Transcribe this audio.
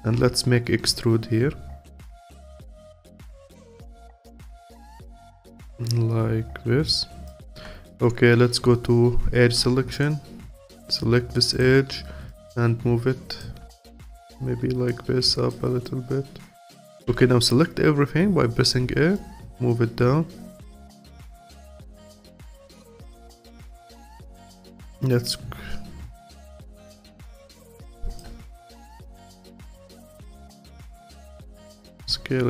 And let's make extrude here. Like this. Okay, let's go to edge selection. Select this edge and move it maybe like this up a little bit. Okay, now select everything by pressing A. Move it down. Let's scale